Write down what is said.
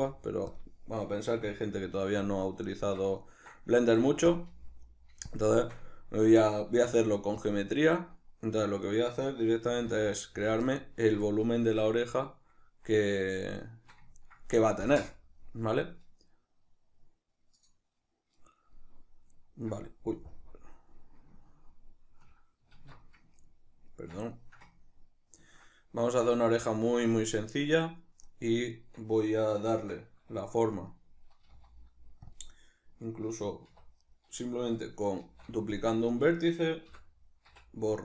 pero vamos a pensar que hay gente que todavía no ha utilizado Blender mucho. Entonces voy a hacerlo con geometría. Entonces lo que voy a hacer directamente es crearme el volumen de la oreja que va a tener, ¿vale? Vale, uy. Perdón. Vamos a hacer una oreja muy sencilla y voy a darle la forma. Incluso simplemente duplicando un vértice, borro